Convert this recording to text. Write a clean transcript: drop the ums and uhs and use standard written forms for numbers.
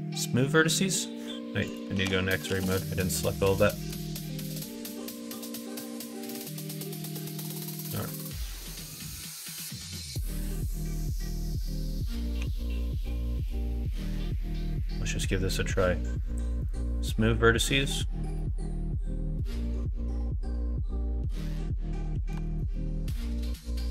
Smooth vertices? Wait, I need to go into X-ray mode. I didn't select all of that. Alright. Let's just give this a try. Smooth vertices.